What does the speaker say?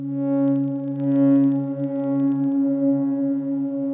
(no speech)